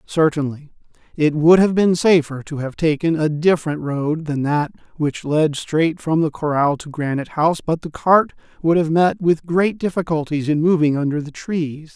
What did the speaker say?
Certainly, it would have been safer to have taken a different road than that which led straight from the corral to Granite House, but the cart would have met with great difficulties in moving under the trees.